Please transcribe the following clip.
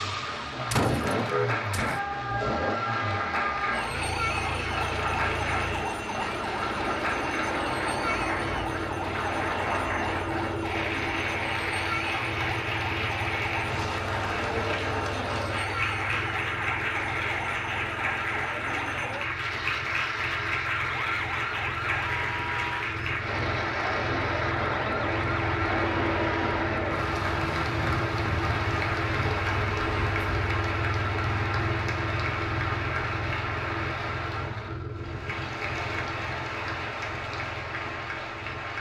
(no speech)